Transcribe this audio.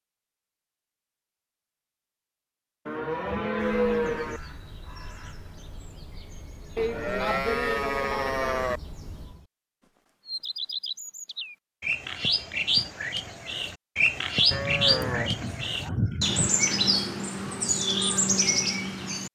(no speech)